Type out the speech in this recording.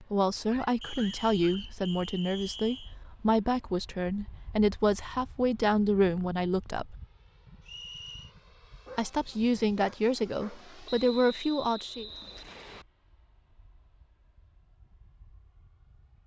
"Well, sir, I couldn't tell you," said Morton nervously. "My back was turned, and it was half way down the room when I looked up. I stopped using that years ago, but there were a few odd shapes."